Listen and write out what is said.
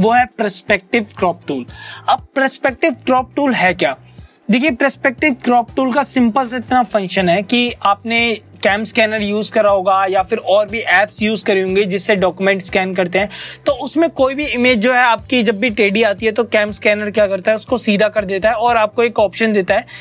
वो है perspective crop tool. अब पर्सपेक्टिव क्रॉप टूल है क्या? देखिए, पर्सपेक्टिव क्रॉप टूल का सिंपल से इतना फंक्शन है कि आपने कैम स्कैनर यूज करा होगा या फिर और भी एप्स यूज करी होंगी जिससे डॉक्यूमेंट स्कैन करते हैं, तो उसमें कोई भी इमेज जो है आपकी जब भी टेढ़ी आती है तो कैम स्कैनर क्या करता है, उसको सीधा कर देता है और आपको एक ऑप्शन देता है